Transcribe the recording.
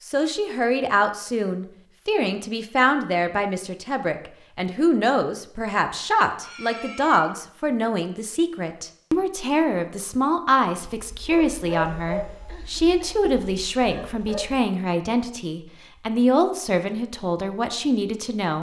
So she hurried out soon, fearing to be found there by Mr. Tebrick, and who knows, perhaps shocked, like the dogs, for knowing the secret. More terror of the small eyes fixed curiously on her. She intuitively shrank from betraying her identity, and the old servant had told her what she needed to know.